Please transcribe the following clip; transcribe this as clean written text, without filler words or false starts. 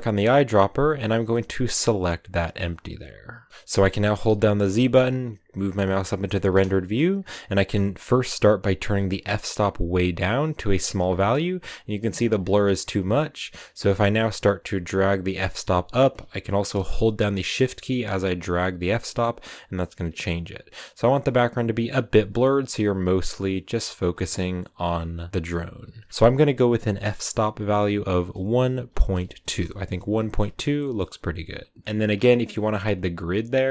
on the eyedropper, and I'm going to select that empty there. So I can now hold down the Z button, move my mouse up into the rendered view, and I can first start by turning the f-stop way down to a small value. And you can see the blur is too much. So if I now start to drag the f-stop up, I can also hold down the shift key as I drag the f-stop, and that's going to change it. So I want the background to be a bit blurred, so you're mostly just focusing on the drone. So I'm going to go with an f-stop value of 1.2. I think 1.2 looks pretty good. And then again, if you want to hide the grid there,